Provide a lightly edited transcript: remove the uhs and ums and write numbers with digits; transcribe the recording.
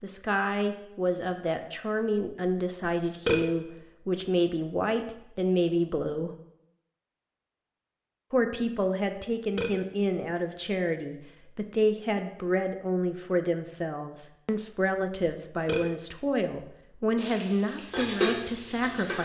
The sky was of that charming, undecided hue, which may be white and may be blue. Poor people had taken him in out of charity, but they had bread only for themselves. One's relatives by one's toil. One has not the right to sacrifice